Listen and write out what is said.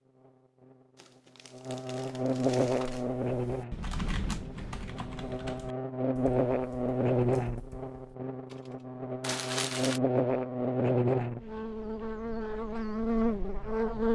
(no speech)